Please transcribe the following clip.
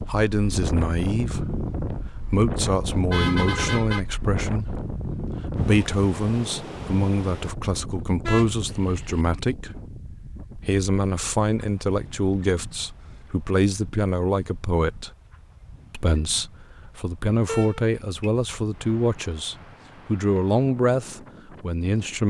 Haydn's is naive, Mozart's more emotional in expression, Beethoven's, among that of classical composers, the most dramatic. He is a man of fine intellectual gifts, who plays the piano like a poet. Spence, for the pianoforte as well as for the two watchers, who drew a long breath when the instrument